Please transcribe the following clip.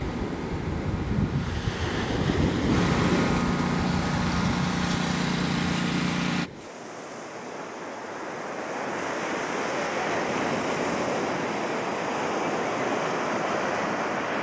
(no speech)